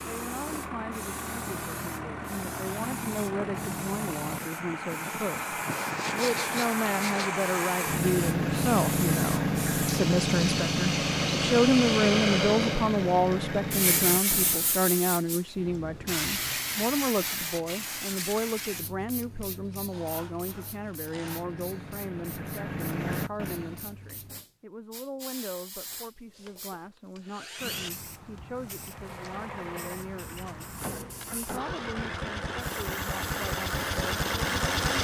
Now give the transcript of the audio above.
They were not inclined to dispute this recommendation, but they wanted to know where they could join the launchers when service first. Which no man has a better right to do than himself, you know, said Mr. Inspector. He showed him the room and the bills upon the wall respecting the drowned people starting out and receding by turns. Mortimer looked at the boy, and the boy looked at the brand new pilgrims on the wall going to Canterbury in more gold frame than procession and more carving than country. It was a little window, but 4 pieces of glass, and was not curtained. He chose it because of the larger window near it was. And probably Mr. Inspector was not quite on the